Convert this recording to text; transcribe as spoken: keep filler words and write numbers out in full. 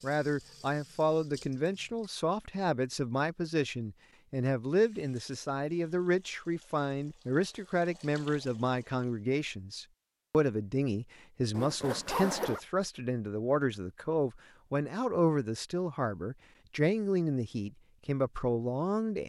Rather, I have followed the conventional soft habits of my position and have lived in the society of the rich, refined, aristocratic members of my congregations. Foot of a dinghy, his muscles tensed to thrust it into the waters of the cove, when out over the still harbor, jangling in the heat, came a prolonged